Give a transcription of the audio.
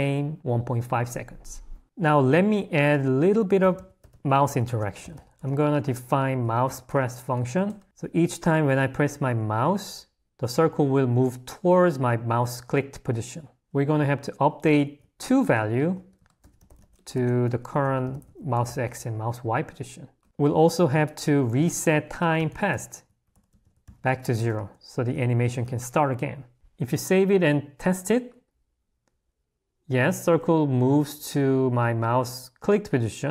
in 1.5 seconds. Now let me add a little bit of mouse interaction. I'm going to define mouse press function. So each time when I press my mouse, the circle will move towards my mouse clicked position. We're going to have to update toValue to the current mouse X and mouse Y position. We'll also have to reset time passed back to 0 so the animation can start again. If you save it and test it, yes, circle moves to my mouse clicked position.